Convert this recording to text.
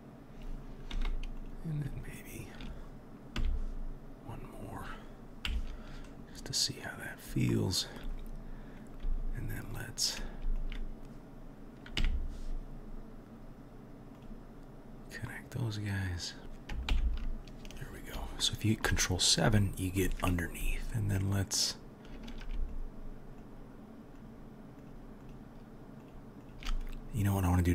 And then maybe one more, just to see how that feels. And then let's connect those guys. There we go. So if you hit Control 7, you get underneath. And then let's you know what I want to do